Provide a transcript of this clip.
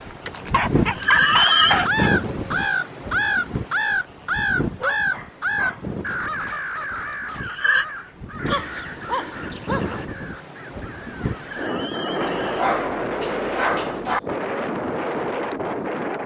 (no speech)